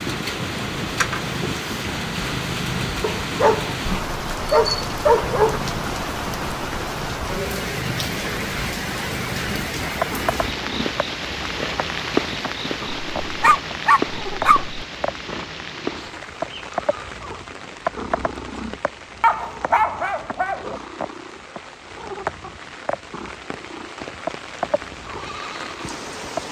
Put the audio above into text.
(no speech)